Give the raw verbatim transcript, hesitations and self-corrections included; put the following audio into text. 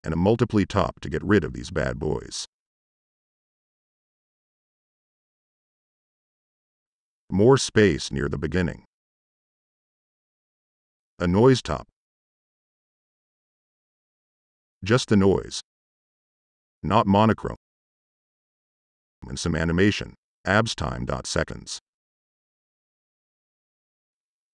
and a multiply top to get rid of these bad boys. More space near the beginning. A noise top. Just the noise. Not monochrome. And some animation. Abs time dot seconds.